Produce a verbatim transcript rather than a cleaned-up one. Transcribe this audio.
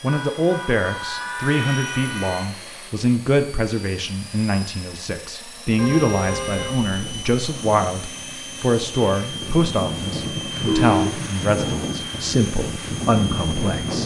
One of the old barracks, three hundred feet long, was in good preservation in nineteen oh six, being utilized by the owner, Joseph Wild, for a store, post office, hotel, and residence. Simple, uncomplex.